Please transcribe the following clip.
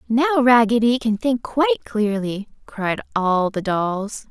"Now Raggedy can think quite clearly," cried all the dolls.